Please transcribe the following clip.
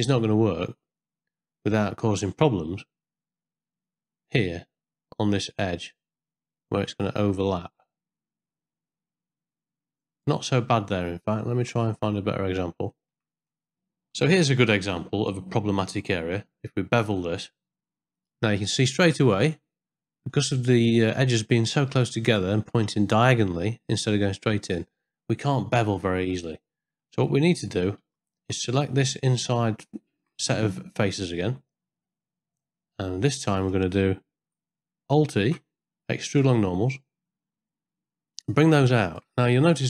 is not going to work without causing problems here on this edge where it's going to overlap. Not so bad there, in fact. Let me try and find a better example. So here's a good example of a problematic area. If we bevel this, now you can see straight away, because of the edges being so close together and pointing diagonally instead of going straight in, we can't bevel very easily. So what we need to do is select this inside set of faces again, and this time we're going to do Alt-E, extrude along normals, and bring those out. Now you'll notice